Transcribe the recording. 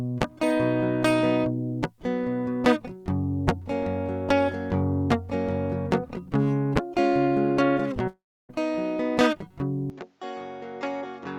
(no speech)